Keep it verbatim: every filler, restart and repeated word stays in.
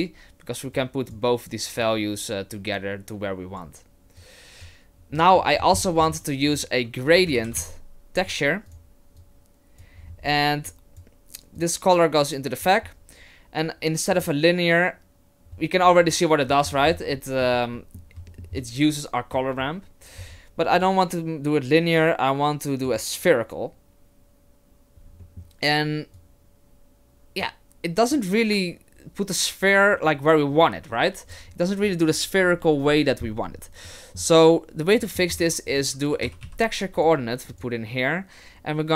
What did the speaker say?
because we can put both these values uh, together to where we want. Now I also want to use a gradient texture, and this color goes into the V E C, and instead of a linear, we can already see what it does, right? It um, it uses our color ramp, but I don't want to do it linear. I want to do a spherical, and yeah, it doesn't really put the sphere like where we want it, right? It doesn't really do the spherical way that we want it. So the way to fix this is do a texture coordinate we put in here, and we're going